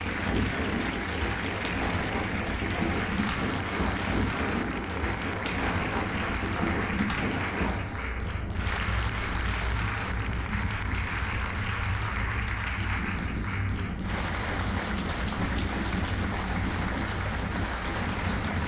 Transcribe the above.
(no speech)